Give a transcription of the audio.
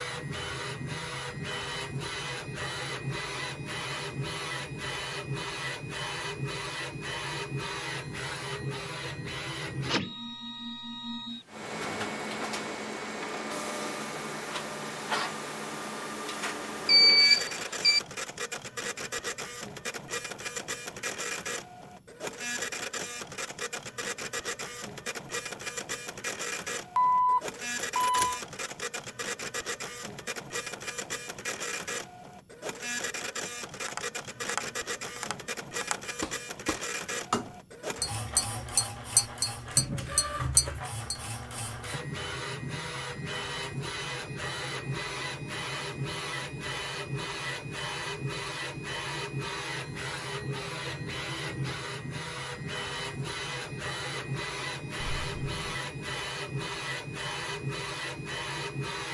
(no speech)